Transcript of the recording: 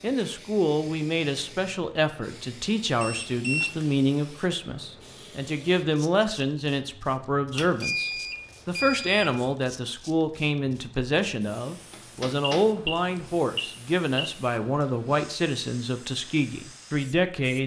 In the school, we made a special effort to teach our students the meaning of Christmas and to give them lessons in its proper observance. The first animal that the school came into possession of was an old blind horse given us by one of the white citizens of Tuskegee. 3 decades